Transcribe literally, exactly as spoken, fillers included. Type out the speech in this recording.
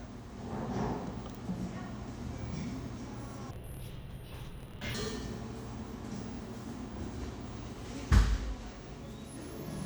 (no speech)